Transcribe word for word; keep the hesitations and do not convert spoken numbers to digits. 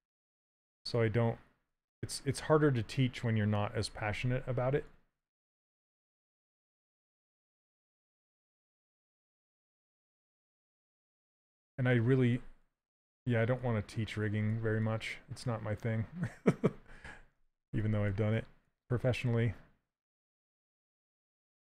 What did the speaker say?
So I don't, it's, it's harder to teach when you're not as passionate about it. And I really, yeah, I don't want to teach rigging very much. It's not my thing, even though I've done it professionally.